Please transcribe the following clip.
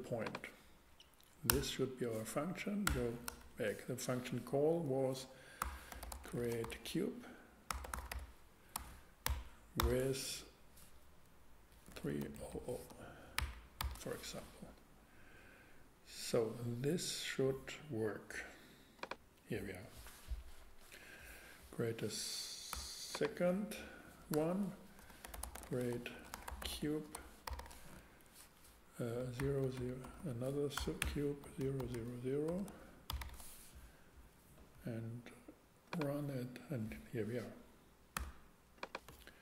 point. This should be our function. Go back. The function call was create cube with 300, for example. So this should work. Here we are. Create a second one. Create cube 0, 0, another subcube 0, 0, 0, and run it, and here we are.